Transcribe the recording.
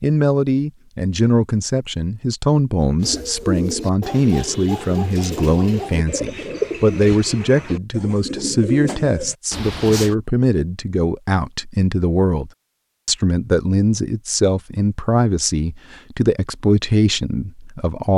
In melody and general conception, his tone poems sprang spontaneously from his glowing fancy, but they were subjected to the most severe tests before they were permitted to go out into the world. Instrument that lends itself in privacy to the exploitation of all